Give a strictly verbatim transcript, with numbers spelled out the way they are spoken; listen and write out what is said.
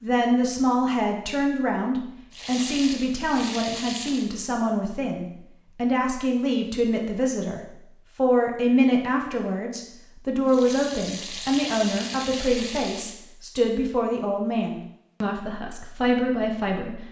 Then the small head turned round and seemed to be telling what it had seen to some one within, and asking leave to admit the visitor; for, a minute afterwards, the door was opened, and the owner of the pretty face stood before the old man. "Off the husk, fibre by fibre.